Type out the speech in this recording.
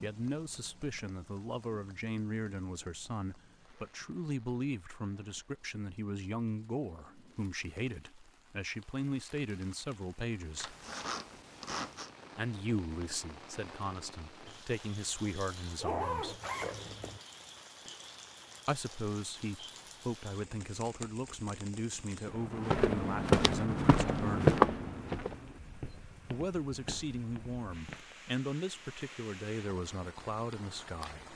He had no suspicion that the lover of Jane Reardon was her son, but truly believed from the description that he was young Gore, whom she hated, as she plainly stated in several pages. "And you, Lucy," said Coniston, taking his sweetheart in his arms. I suppose he hoped I would think his altered looks might induce me to overlook any lack of resemblance to Vernon. The weather was exceedingly warm, and on this particular day there was not a cloud in the sky.